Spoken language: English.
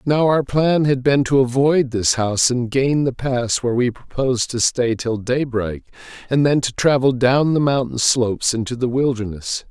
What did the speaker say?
Now our plan had been to avoid this house and gain the pass where we proposed to stay till daybreak, and then to travel down the mountain slopes into the wilderness.